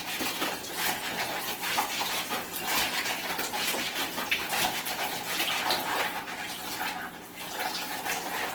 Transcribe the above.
(no speech)